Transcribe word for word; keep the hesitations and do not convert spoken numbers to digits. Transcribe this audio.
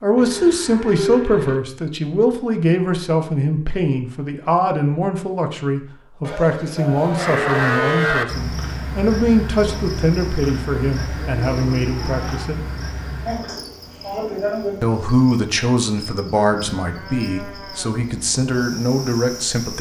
Or was Zeus simply so perverse that she willfully gave herself and him pain for the odd and mournful luxury of practicing long-suffering while in prison, and of being touched with tender pity for him and having made him practice it? Know who the chosen for the barbs might be, so he could center no direct sympathy